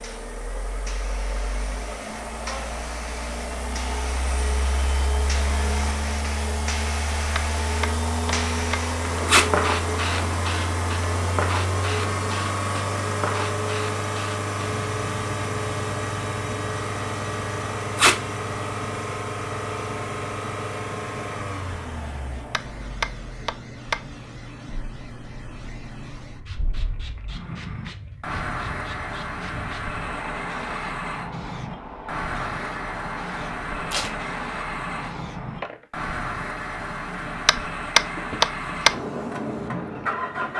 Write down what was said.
(no speech)